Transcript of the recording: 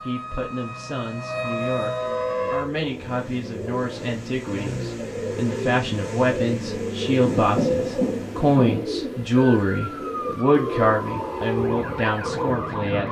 P. Putnam Sons, New York, are many copies of Norse antiquities in the fashion of weapons, shield bosses, coins, jewelry, wood carving, and looked down scornfully at